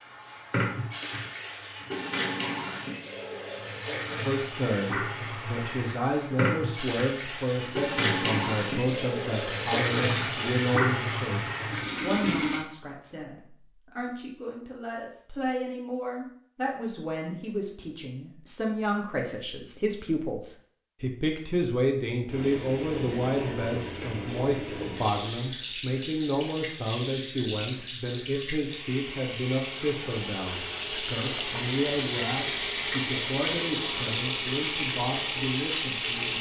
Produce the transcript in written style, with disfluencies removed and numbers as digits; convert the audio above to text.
First turn. Make sure his eyes never swerve for a second as my approach on track, almost realigned his shape. One young muskrat said, "Aren't you going to let us play any more?" That was when he was teaching some young crayfishes, his pupils. He picked his way daintily over the wide beds of moist sphagnum, making no more sound as he went than if his feet had been of thistledown. Skirts only are grass, he took orderly turns, leaned to box belligerently